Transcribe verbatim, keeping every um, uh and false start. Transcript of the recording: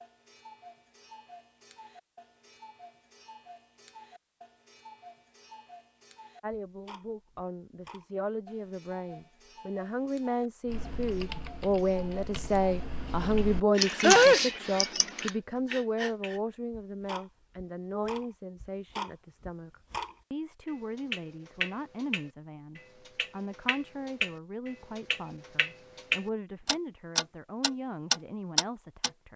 Valuable book on the physiology of the brain. When a hungry man sees food, or when, let us say, a hungry boy looks into a cook shop, he becomes aware of a watering of the mouth and a gnawing sensation at the stomach. These two worthy ladies were not enemies of Anne. On the contrary, they were really quite fond of her, and would have defended her as their own young had anyone else attacked her.